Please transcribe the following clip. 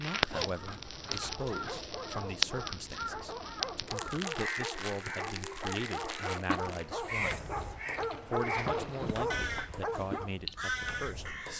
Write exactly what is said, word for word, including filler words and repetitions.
not, however, dispose from these circumstances to conclude that this world had been created in the manner I describe, for it is much more likely that God made it at the first